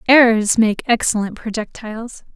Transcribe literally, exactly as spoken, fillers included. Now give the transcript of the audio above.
Arrows make excellent projectiles.